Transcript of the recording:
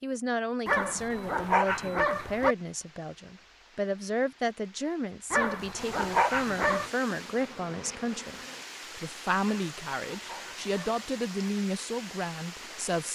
He was not only concerned with the military preparedness of Belgium, but observed that the Germans seemed to be taking a firmer and firmer grip on his country. With family carriage, she adopted a demeanor so grand,